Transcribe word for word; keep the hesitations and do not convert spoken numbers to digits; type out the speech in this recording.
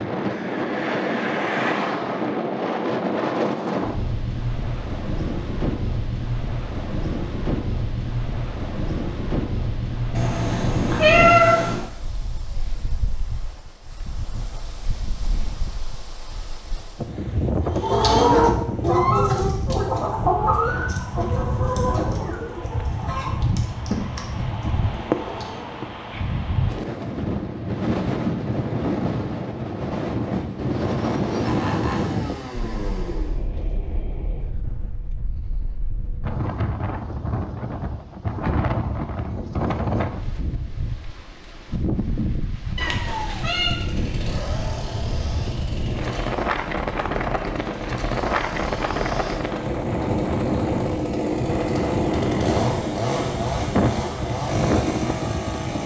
(no speech)